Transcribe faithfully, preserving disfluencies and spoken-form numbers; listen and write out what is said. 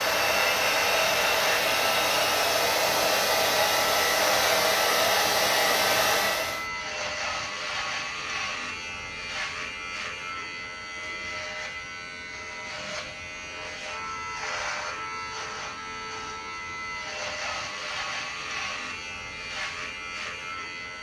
(no speech)